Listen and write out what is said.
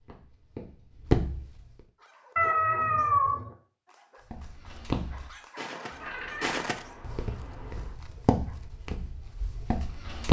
(no speech)